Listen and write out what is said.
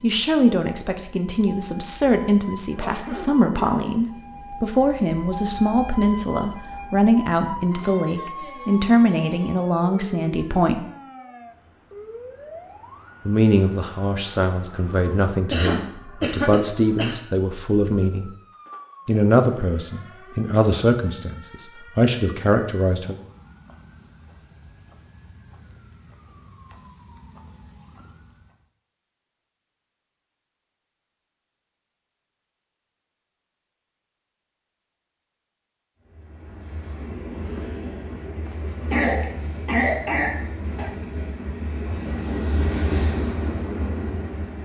You surely don't expect to continue this absurd intimacy past the summer, Pauline." Before him was a small peninsula running out into the lake and terminating in a long sandy point. The meaning of the harsh sounds conveyed nothing to him, but to Bud Stevens they were full of meaning. In another person, in other circumstances, I should have characterized her